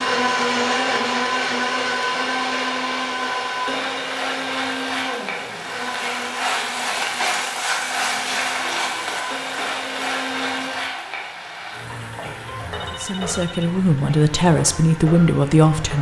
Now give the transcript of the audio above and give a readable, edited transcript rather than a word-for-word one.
Semicircular room under the terrace beneath the window of the off-turn